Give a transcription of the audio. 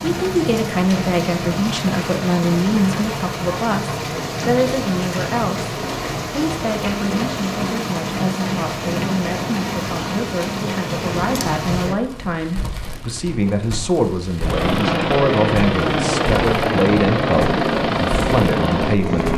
You think you get a kind of vague apprehension of what London means on the top of the bus, rather than anywhere else. These vague apprehensions are as much as the possible investment to talk over to have to arrive at in a lifetime. Perceiving that his sword was in the way, he tore it off angrily, scattered blade and bow, and flung it on the pavement.